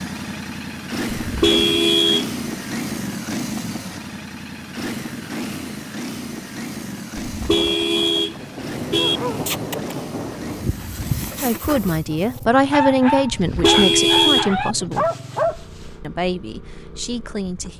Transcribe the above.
I could, my dear, but I have an engagement which makes it quite impossible. A baby, she clinging to him.